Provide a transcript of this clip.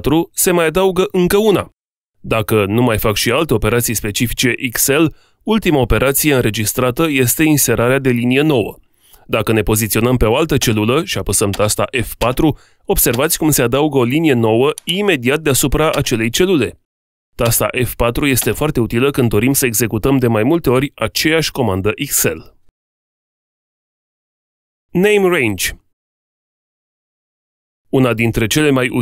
se mai adaugă încă una. Dacă nu mai fac și alte operații specifice XL, ultima operație înregistrată este inserarea de linie nouă. Dacă ne poziționăm pe o altă celulă și apăsăm tasta F4, observați cum se adaugă o linie nouă imediat deasupra acelei celule. Tasta F4 este foarte utilă când dorim să executăm de mai multe ori aceeași comandă XL. Name Range. Una dintre cele mai